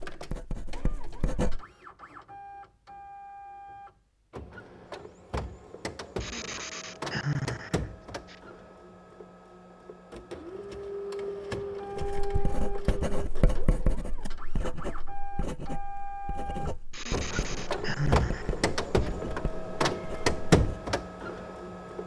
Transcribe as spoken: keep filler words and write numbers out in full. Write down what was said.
(no speech)